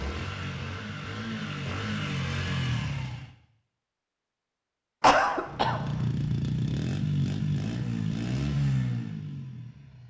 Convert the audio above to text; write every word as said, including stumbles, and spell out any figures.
(no speech)